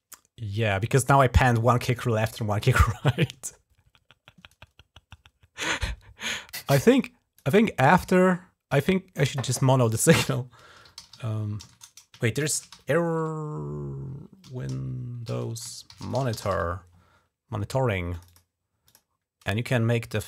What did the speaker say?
Yeah, because now I panned one kick left and one kick right. I think I should just mono the signal. Wait, there's error Windows monitoring, and you can make the